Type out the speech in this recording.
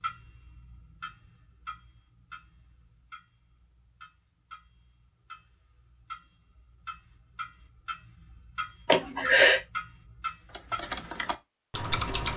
(no speech)